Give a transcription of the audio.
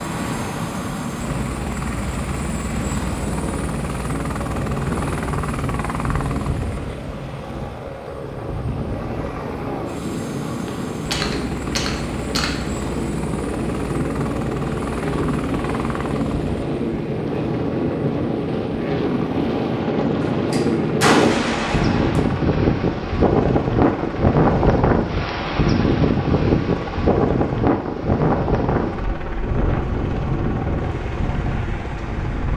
(no speech)